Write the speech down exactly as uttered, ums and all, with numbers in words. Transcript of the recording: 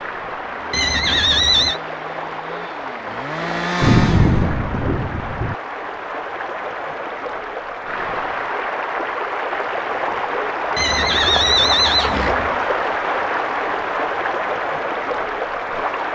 (no speech)